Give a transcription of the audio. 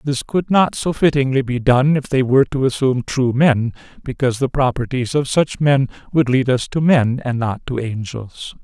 This could not so fittingly be done if they were to assume true men, because the properties of such men would lead us to men and not to angels.